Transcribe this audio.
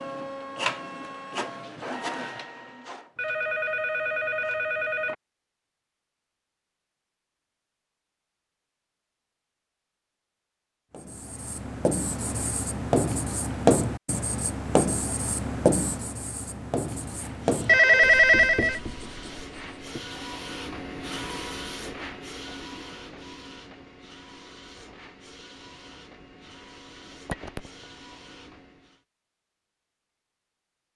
(no speech)